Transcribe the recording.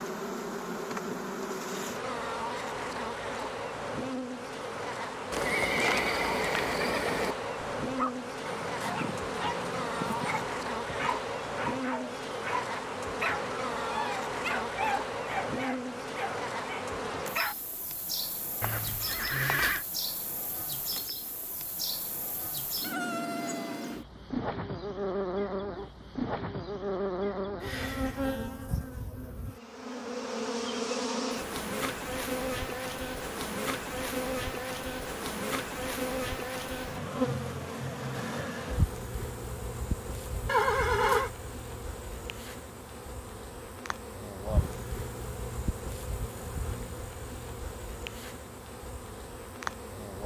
(no speech)